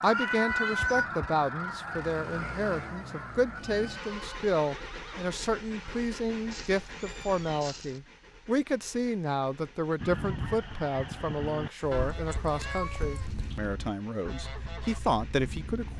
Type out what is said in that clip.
I began to respect the Bowdens for their inheritance of good taste and skill and a certain pleasing gift of formality. We could see now that there were different footpaths from along shore and across country. Maritime roads. He thought that if he could acquire